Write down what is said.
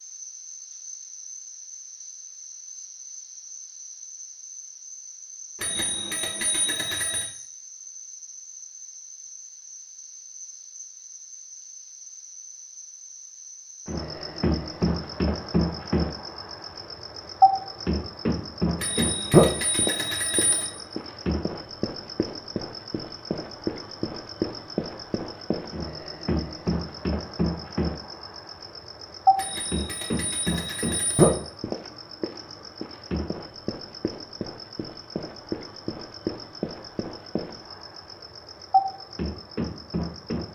(no speech)